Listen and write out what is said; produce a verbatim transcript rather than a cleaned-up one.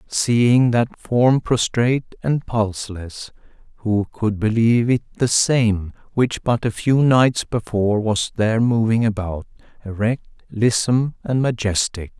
seeing that form prostrate and pulseless, who could believe it the same which but a few nights before was there moving about, erect, lissom, and majestic?